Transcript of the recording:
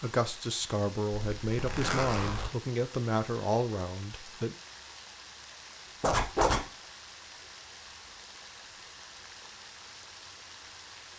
Augustus Scarborough had made up his mind, looking at the matter all round, that